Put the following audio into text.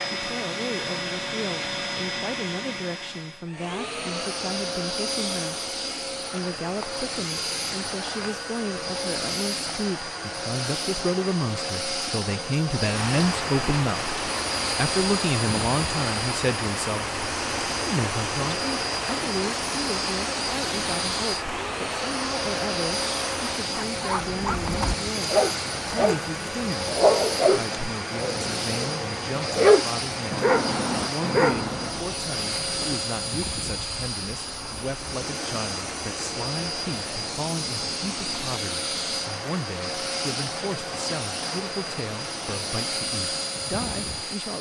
to tear away over the field, in quite another direction from that in which I had been chasing her, and the gallop quickened until she was going at her utmost speed. He climbed up the throat of the monster till they came to that immense open mouth. After looking at him a long time, he said to himself, "Never Rotten, I believe he was here quite without a hope, but somehow or other he should find her again in the next world." "How did you do that?" cried Pinocchio as he ran and jumped on his father's neck. One day, poor Tunny, who was not used to such tenderness, wept like a child that Sly Teeth had fallen into deep poverty, and one day he had been forced to sell his beautiful tail for a bite to eat. "Die, we shall